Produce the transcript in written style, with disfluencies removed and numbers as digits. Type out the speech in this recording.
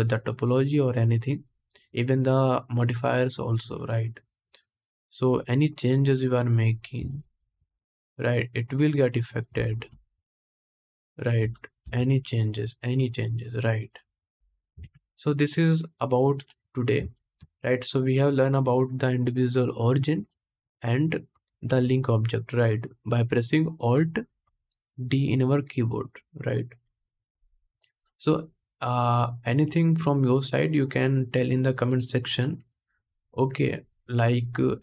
the topology or anything, even the modifiers also, right? So any changes you are making, right, it will get affected, right? Any changes, right? So this is about today, right? So we have learned about the individual origin and the link object, right, by pressing Alt D in our keyboard, right? So anything from your side you can tell in the comment section, okay, like